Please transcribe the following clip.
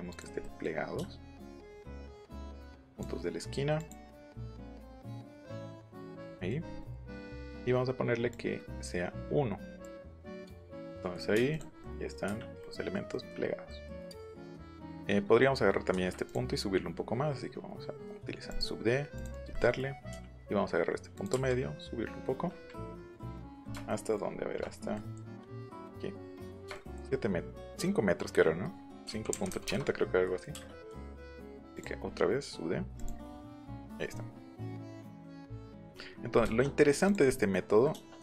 Queremos que estén plegados. Puntos de la esquina. Ahí. Y vamos a ponerle que sea 1. Entonces ahí ya están los elementos plegados. Podríamos agarrar también este punto y subirlo un poco más, así que vamos a utilizar sub D, quitarle, y vamos a agarrar este punto medio, subirlo un poco, hasta donde, a ver, hasta aquí, 5 metros que ahora, ¿no? 5.80 creo que algo así. Así que otra vez sub D, ahí está. Entonces lo interesante de este método